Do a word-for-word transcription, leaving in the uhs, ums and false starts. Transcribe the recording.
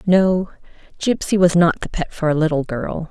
No, Gypsy was not the pet for a little girl.